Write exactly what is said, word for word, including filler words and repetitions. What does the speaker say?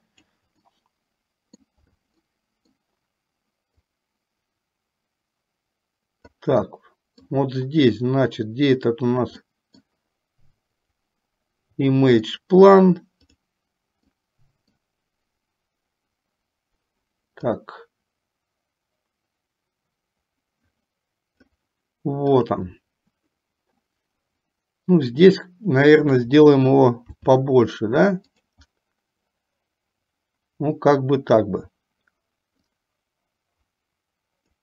Так, вот здесь, значит, где этот у нас image план. Так. Вот он. Ну, здесь, наверное, сделаем его побольше, да? Ну, как бы так бы.